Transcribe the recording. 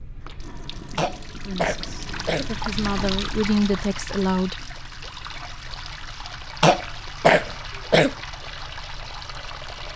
Princess looked at his mother, reading the text aloud.